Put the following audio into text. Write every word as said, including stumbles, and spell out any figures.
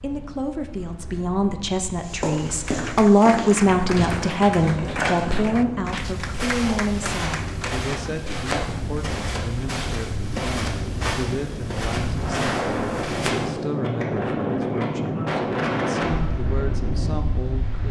In the clover fields beyond the chestnut trees, a lark was mounting up to heaven while pouring out her clear morning song. It was said to be important for the ministry of the Lord to live in the lands of Samuel, still remembered from his virtue, and sing the words of some old